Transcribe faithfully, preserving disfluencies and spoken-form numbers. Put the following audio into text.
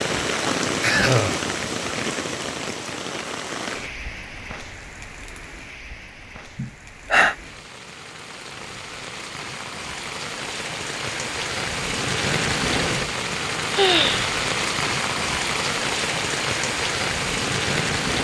(no speech)